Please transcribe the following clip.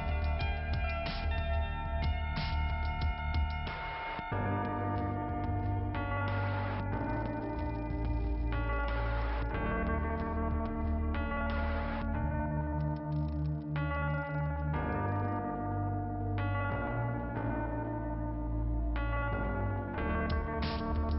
(no speech)